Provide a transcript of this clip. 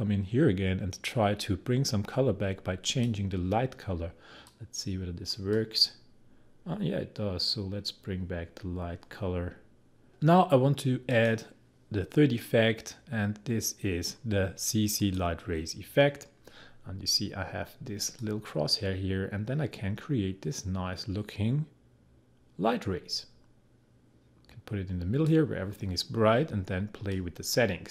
come in here again and try to bring some color back by changing the light color. Let's see whether this works. Yeah, it does. So let's bring back the light color. Now I want to add the third effect, and this is the CC Light Rays effect. And you see I have this little crosshair here, and then I can create this nice looking light rays. I can put it in the middle here where everything is bright and then play with the settings.